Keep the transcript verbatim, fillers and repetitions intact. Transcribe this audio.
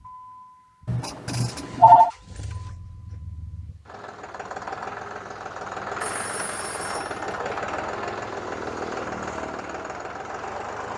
(no speech)